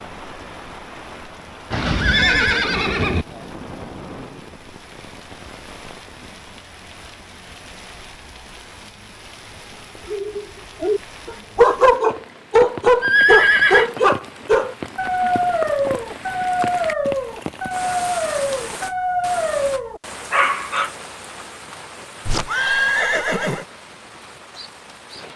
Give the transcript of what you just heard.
(no speech)